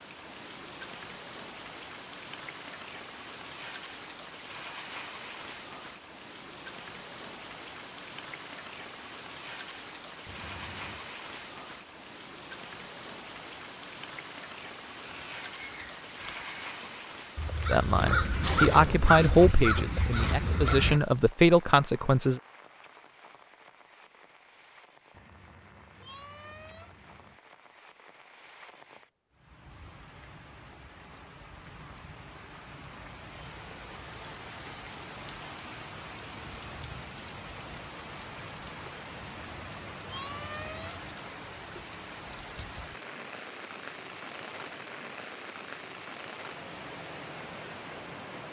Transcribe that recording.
That line. He occupied whole pages in the exposition of the fatal consequences